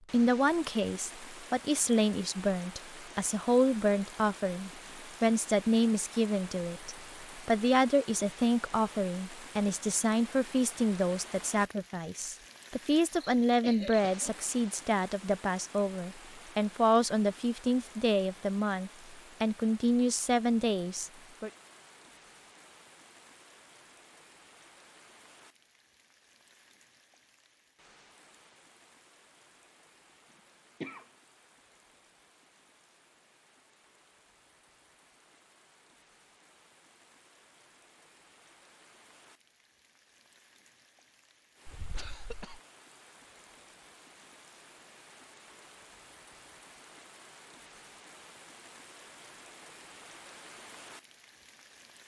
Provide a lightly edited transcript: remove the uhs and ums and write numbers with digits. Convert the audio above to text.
In the one case, what is slain is burnt, as a whole burnt offering, whence that name is given to it. But the other is a thank offering, and is designed for feasting those that sacrifice. The Feast of Unleavened Bread succeeds that of the Passover, and falls on the 15th day of the month, and continues 7 days.